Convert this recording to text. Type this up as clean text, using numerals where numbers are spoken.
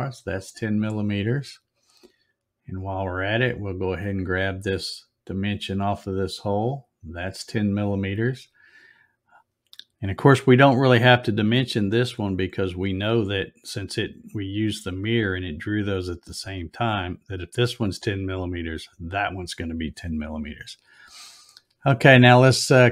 So that's 10 millimeters. And while we're at it, we'll go ahead and grab this dimension off of this hole. That's 10 millimeters. And of course, we don't really have to dimension this one because we know that since we used the mirror and it drew those at the same time, that if this one's 10 millimeters, that one's going to be 10 millimeters. Okay, now let's